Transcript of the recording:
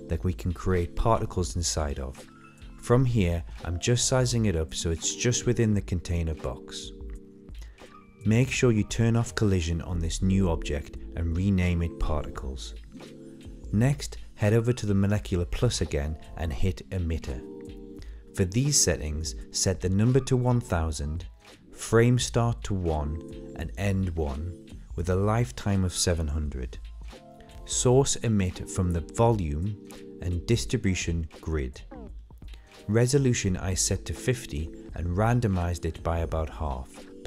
that we can create particles inside of. From here, I'm just sizing it up so it's just within the container box. Make sure you turn off collision on this new object and rename it particles. Next, head over to the molecular plus again and hit emitter. For these settings, set the number to 1000, frame start to 1 and end 1 with a lifetime of 700. Source emit from the volume and distribution grid. Resolution I set to 50 and randomized it by about half,